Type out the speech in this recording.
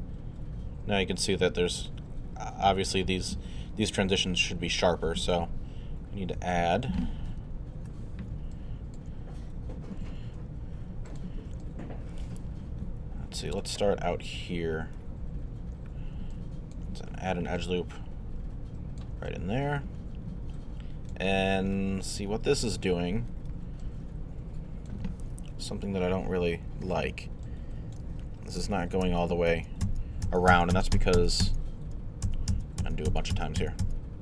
Now you can see that there's obviously these transitions should be sharper, so we need to add. Let's see, let's start out here. Let's add an edge loop right in there and see what this is doing. Something that I don't really like. This is not going all the way around, and that's because undo a bunch of times here.